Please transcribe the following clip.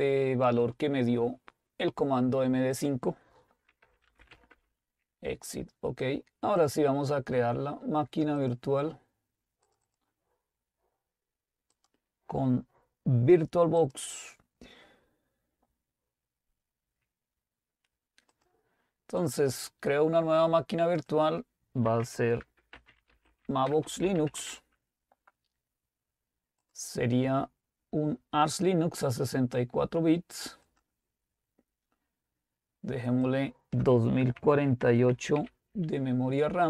este valor que me dio el comando md5. Exit, ok. Ahora sí vamos a crear la máquina virtual con VirtualBox. Entonces creo una nueva máquina virtual, va a ser Mavox Linux, sería un Arch Linux a 64 bits, dejémosle 2048 de memoria RAM.